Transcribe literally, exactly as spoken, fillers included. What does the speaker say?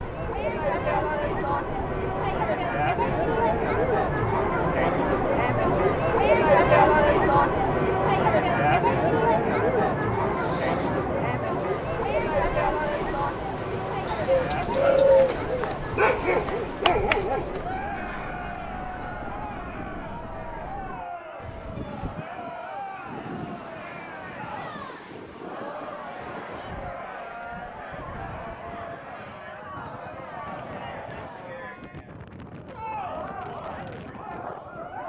(no speech)